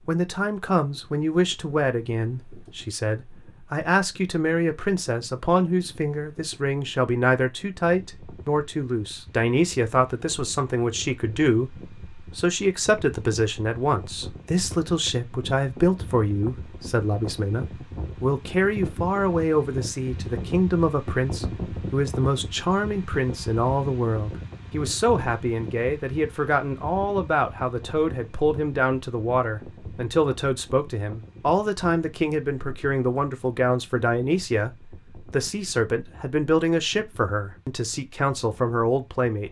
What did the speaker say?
"When the time comes when you wish to wed again," she said, "I ask you to marry a princess upon whose finger this ring shall be neither too tight nor too loose." Dionysia thought that this was something which she could do, so she accepted the position at once. "This little ship which I have built for you," said Labismena, "will carry you far away over the sea to the kingdom of a prince who is the most charming prince in all the world." He was so happy and gay that he had forgotten all about how the toad had pulled him down to the water, until the toad spoke to him. All the time the king had been procuring the wonderful gowns for Dionysia, the sea serpent had been building a ship for her to seek counsel from her old playmate.